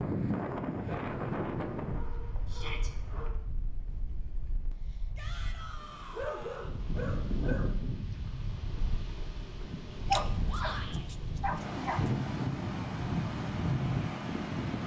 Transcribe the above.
Shit!